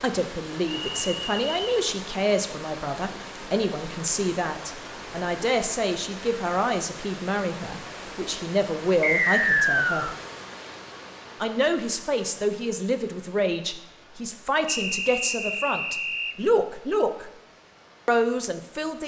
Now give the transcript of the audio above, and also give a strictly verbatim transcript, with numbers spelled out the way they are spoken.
"I don't believe it," said Fanny. "I know she cares for my brother. Anyone can see that. And I dare say she'd give her eyes if he'd marry her, which he never will, I can tell her. I know his face, though he is livid with rage. He's fighting to get to the front. Look, look!" Rose and filled the